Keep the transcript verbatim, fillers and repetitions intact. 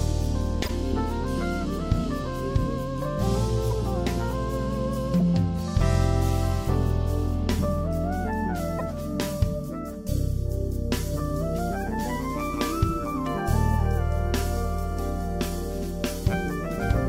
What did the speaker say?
(no speech)